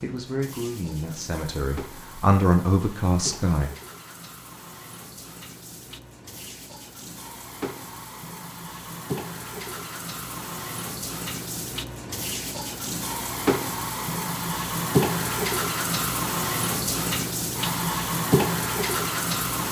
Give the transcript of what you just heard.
It was very gloomy in that cemetery, under an overcast sky.